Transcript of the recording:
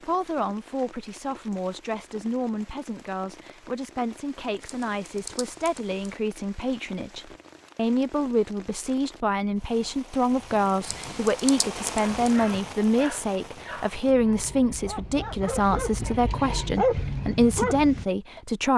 Farther on, 4 pretty sophomores dressed as Norman peasant girls were dispensing cakes and ices to a steadily increasing patronage. Amiable Riddle besieged by an impatient throng of girls who were eager to spend their money for the mere sake of hearing the Sphinx's ridiculous answers to their question, and incidentally to try